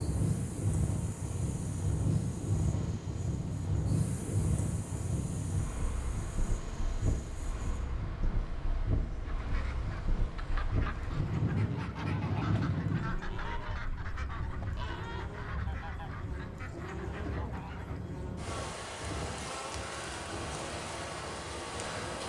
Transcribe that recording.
(no speech)